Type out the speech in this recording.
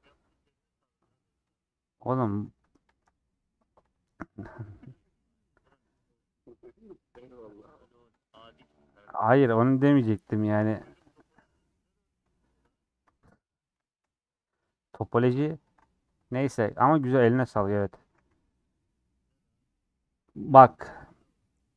Oğlum. Hayır, onu demeyecektim yani. Topoloji neyse ama güzel, eline sağlık, evet. Bak